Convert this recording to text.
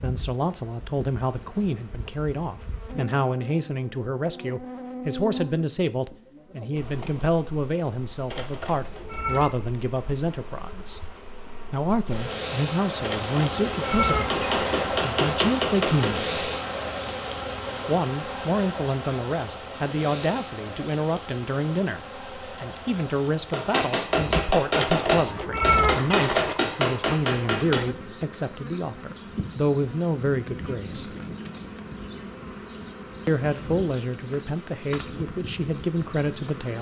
Then Sir Lancelot told him how the queen had been carried off, and how in hastening to her rescue, his horse had been disabled, and he had been compelled to avail himself of the cart rather than give up his enterprise. Now Arthur and his household were in search of Perceval, and by chance they came. One, more insolent than the rest, had the audacity to interrupt him during dinner, and even to risk a battle in support of his pleasantry. The knight, who was hungry and weary, accepted the offer, though with no very good grace. Here had full leisure to repent the haste with which she had given credit to the tale,